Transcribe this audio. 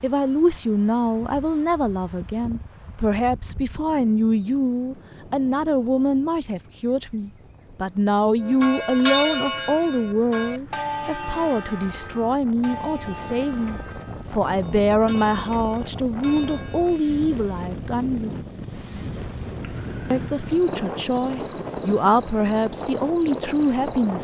If I lose you now, I will never love again. Perhaps before I knew you, another woman might have cured me, but now you, alone of all the world, have power to destroy me or to save me, for I bear on my heart the wound of all the evil I have done you. Of future joy, you are perhaps the only true happiness